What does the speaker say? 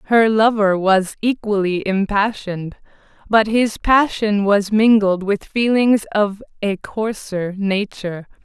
Her lover was equally impassioned, but his passion was mingled with feelings of a coarser nature.